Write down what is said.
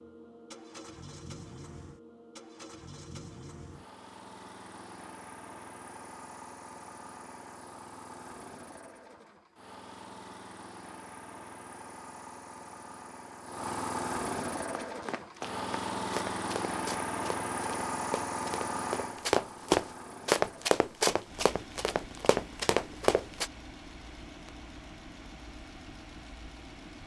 (no speech)